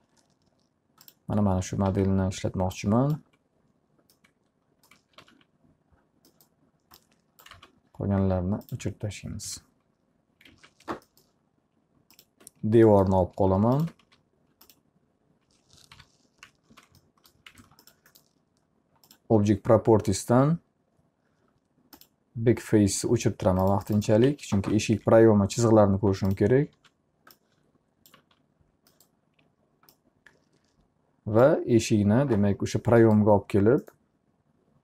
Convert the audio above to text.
Mana shu modelni ishlatmoqchiman. Qolganlarni o'chirib tashlaymiz. Devorni olib qolaman. Object properties'dan backface o'chirib turaman vaqtinchalik, chunki eshik proyomi chiziqlarini ko'rishim kerak. Va eshikni, demak, o'sha proyomga olib kelib